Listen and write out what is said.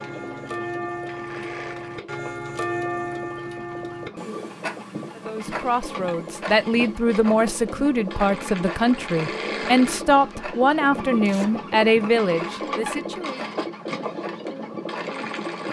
Those crossroads that lead through the more secluded parts of the country, and stopped one afternoon at a village. The situation